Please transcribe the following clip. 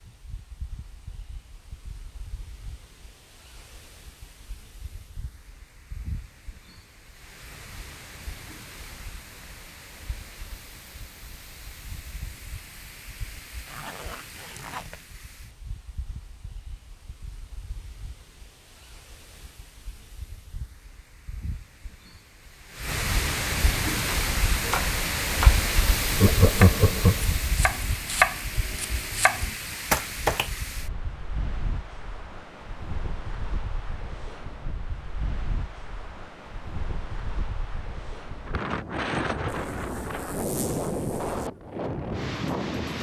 (no speech)